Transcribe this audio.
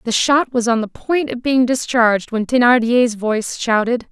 The shot was on the point of being discharged when Thénardier's voice shouted,